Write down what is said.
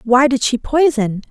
Why did she poison?